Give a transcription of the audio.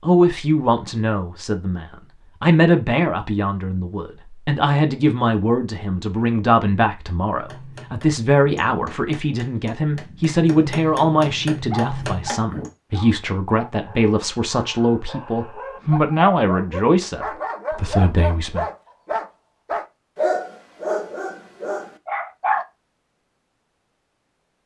"Oh, if you want to know," said the man, "I met a bear up yonder in the wood, and I had to give my word to him to bring Dobbin back tomorrow, at this very hour, for if he didn't get him, he said he would tear all my sheep to death by summer. I used to regret that bailiffs were such low people, but now I rejoice at it." The third day we spent.